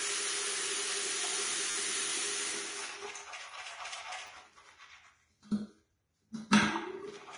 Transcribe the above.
(no speech)